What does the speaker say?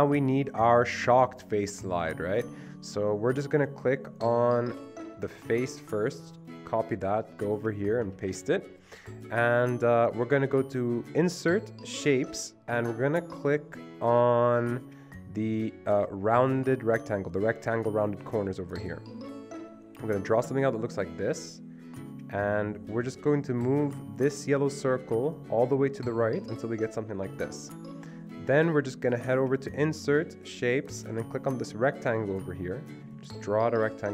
Now we need our shocked face slide, right? So we're just gonna click on the face first, copy that, go over here and paste it. And we're gonna go to Insert, Shapes, and we're gonna click on the rounded rectangle, the rectangle rounded corners over here. I'm gonna draw something out that looks like this. And we're just going to move this yellow circle all the way to the right until we get something like this. Then we're just gonna head over to Insert, Shapes, and then click on this rectangle over here. Just draw out a rectangle